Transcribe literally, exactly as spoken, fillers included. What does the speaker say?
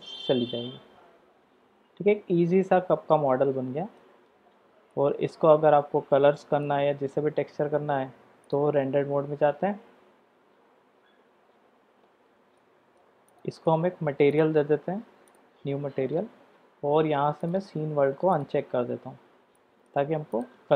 चली जाएगी। ठीक है, एक ईजी सा कप का मॉडल बन गया। और इसको अगर आपको कलर्स करना है या जिसे भी टेक्सचर करना है तो रेंडर्ड मोड में जाते हैं। इसको हम एक मटेरियल दे देते हैं, न्यू मटेरियल, और यहाँ से मैं सीन वर्ल्ड को अनचेक कर देता हूँ ताकि हमको